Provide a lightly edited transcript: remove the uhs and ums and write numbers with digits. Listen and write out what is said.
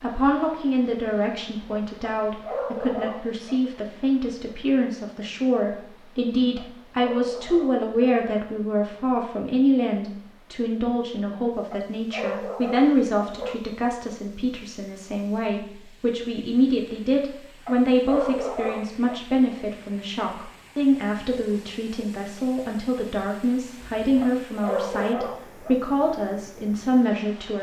Upon looking in the direction pointed out, I could not perceive the faintest appearance of the shore. Indeed, I was too well aware that we were far from any land to indulge in a hope of that nature. We then resolved to treat Augustus and Peters in the same way, which we immediately did, when they both experienced much benefit from the shock. After the retreating vessel until the darkness, hiding her from our sight, recalled us in some measure to